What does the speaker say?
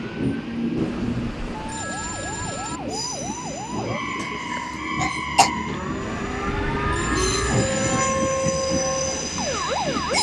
(no speech)